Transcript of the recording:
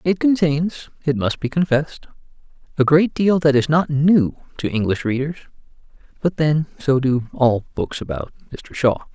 It contains, it must be confessed, a great deal that is not new to English readers, but then so do all books about Mr. Shaw.